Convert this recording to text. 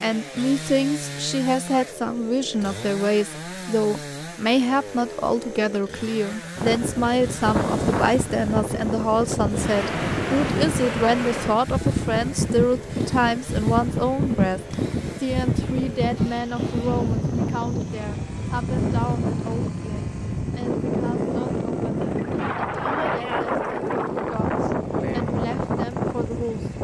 and methinks she has had some vision of their ways, though mayhap not altogether clear. Then smiled some of the bystanders, and the hall son said, "Good is it when the thought of a friend stirreth betimes in one's own breast." 3 dead men of the Romans we counted there, up and down that old place, and we cast lots over them, and covered their death with the gods, and we left them for the wolves.